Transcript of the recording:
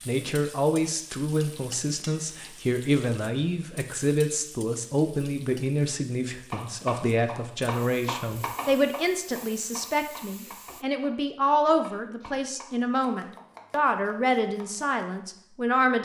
Nature, always true and consistent, here even naive, exhibits to us openly the inner significance of the act of generation. They would instantly suspect me, and it would be all over the place in a moment. Daughter read it in silence when Armadillo